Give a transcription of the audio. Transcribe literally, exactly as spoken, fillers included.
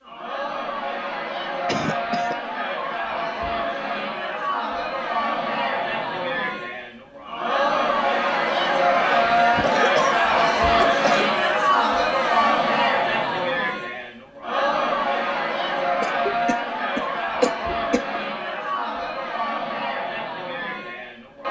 (no speech)